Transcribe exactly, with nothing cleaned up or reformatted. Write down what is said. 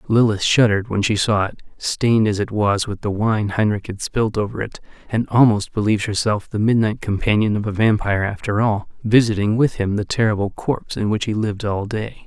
Lilith shuddered when she saw it, stained as it was with the wine Heinrich had spilt over it, and almost believed herself the midnight companion of a vampire after all, visiting with him the terrible corpse in which he lived all day.